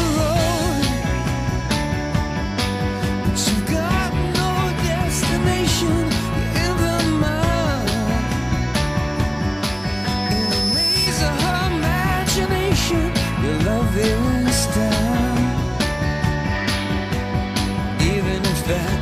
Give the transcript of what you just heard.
(no speech)